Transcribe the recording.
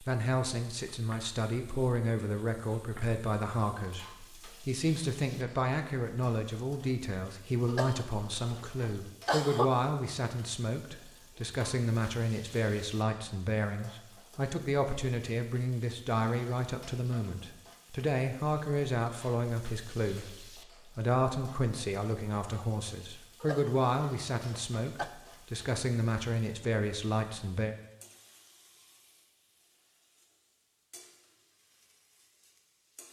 Van Helsing sits in my study, poring over the record prepared by the Harkers. He seems to think that by accurate knowledge of all details he will light upon some clue. For a good while we sat and smoked, discussing the matter in its various lights and bearings. I took the opportunity of bringing this diary right up to the moment. Today Harker is out following up his clue. Dart and Quincy are looking after horses. For a good while we sat and smoked, discussing the matter in its various lights and bearings.